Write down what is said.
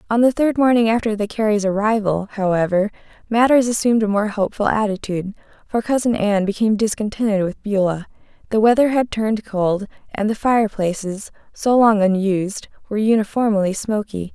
On the third morning after the Careys' arrival, however, matters assumed a more hopeful attitude, for Cousin Anne became discontented with Beulah. The weather had turned cold, and the fireplaces, so long unused, were uniformly smoky.